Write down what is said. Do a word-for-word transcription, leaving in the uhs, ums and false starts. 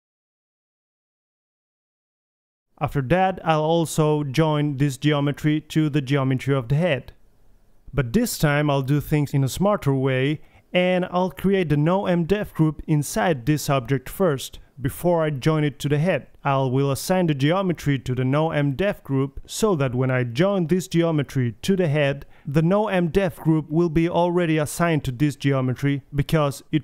After that, I'll also join this geometry to the geometry of the head. But this time I'll do things in a smarter way, and I'll create the NoMDef group inside this object first, before I join it to the head. I will assign the geometry to the NoMDef group so that when I join this geometry to the head, the NoMDef group will be already assigned to this geometry because it